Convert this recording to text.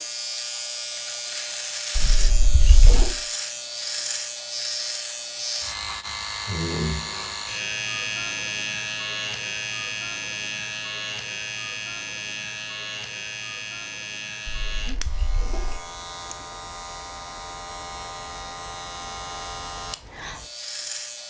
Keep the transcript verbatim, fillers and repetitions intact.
(no speech)